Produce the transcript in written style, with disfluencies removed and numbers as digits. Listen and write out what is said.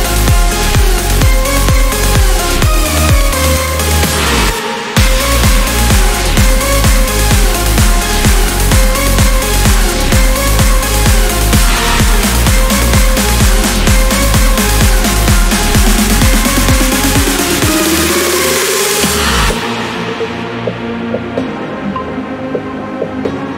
(no speech)